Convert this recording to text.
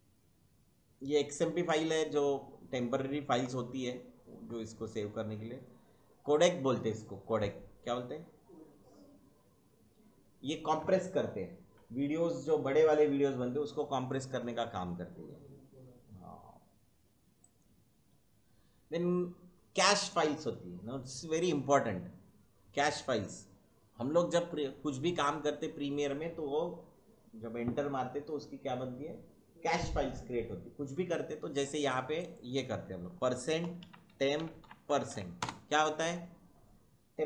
ये XMP file है जो टेम्पररी फाइल्स होती है जो इसको सेव करने के लिए, कोडेक बोलते हैं इसको। कोडेक क्या बोलते हैं? ये कॉम्प्रेस करते हैं वीडियोस, जो बड़े वाले वीडियोस बनते हैं उसको कॉम्प्रेस करने का काम करते हैं। देन कैश फाइल्स होती है, it's very important. Cash files हम लोग जब कुछ भी काम करते प्रीमियर में तो वो जब एंटर मारते तो उसकी क्या बनती है? कैश फाइल्स क्रिएट होती है। कुछ भी करते तो जैसे यहाँ पे ये करते हैं हम लोग %temp%, क्या होता है?